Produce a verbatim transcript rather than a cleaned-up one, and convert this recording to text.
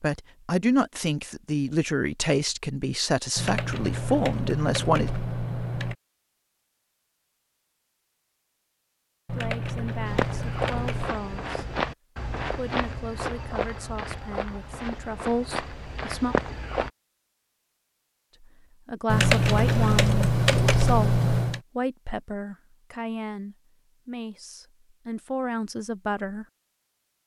But I do not think that the literary taste can be satisfactorily formed unless one is... Legs and backs of twelve frogs, put in a closely covered saucepan with some truffles, a small... a glass of white wine, salt, white pepper, cayenne, mace, and four ounces of butter.